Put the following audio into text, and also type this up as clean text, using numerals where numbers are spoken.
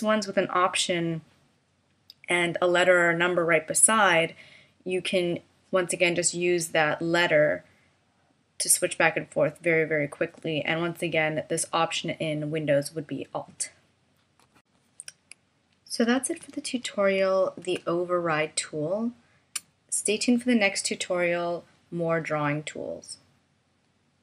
ones with an option and a letter or a number right beside, you can once again just use that letter to switch back and forth very, very quickly. And once again, this option in Windows would be Alt. So that's it for the tutorial, the override tool. Stay tuned for the next tutorial, more drawing tools.